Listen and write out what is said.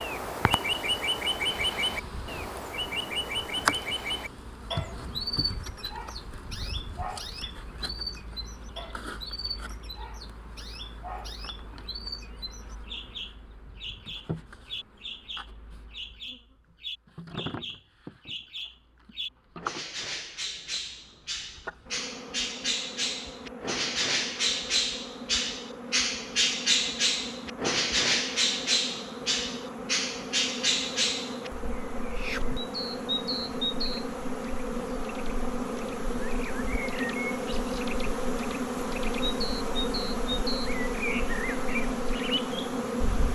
(no speech)